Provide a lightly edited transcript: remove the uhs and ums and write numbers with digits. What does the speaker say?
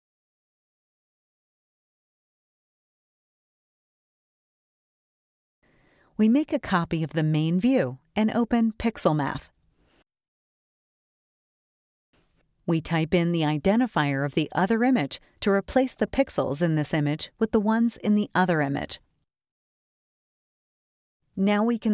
We make a copy of the main view and open PixelMath. We type in the identifier of the other image to replace the pixels in this image with the ones in the other image. Now we can